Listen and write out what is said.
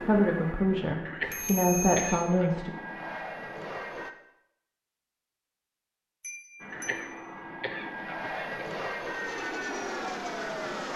Covered her composure. She now sat silenced.